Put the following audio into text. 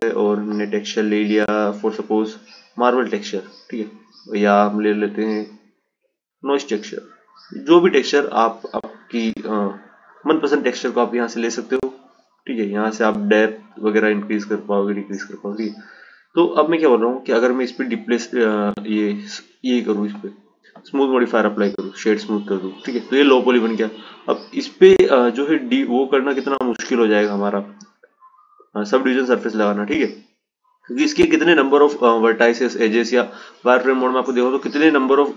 और हमने टेक्सचर ले लिया फॉर सपोज मार्बल टेक्सचर, ठीक है, या हम ले लेते हैं नॉइस टेक्सचर, जो भी टेक्सचर आप आपकी मनपसंद टेक्सचर को आप यहाँ से ले सकते हो, ठीक है। यहाँ से आप डेप्थ वगैरह इंक्रीज कर पाओगे, डिक्रीज कर पाओगे। तो अब मैं क्या बोल रहा हूँ कि अगर मैं इस पर ये करूँ, इस पर स्मूथ मॉडिफायर अप्लाई करूँ, शेड स्मूथ कर दूँ, ठीक है, तो ये लो पॉली बन गया। अब इस पे जो है वो करना कितना मुश्किल हो जाएगा हमारा, सब डिवीजन सरफेस लगाना, ठीक है, क्योंकि इसके कितने नंबर ऑफ वर्टाइसेस, एजेस, या वायर फ्रेम मोड में आपको देखो तो कितने नंबर ऑफ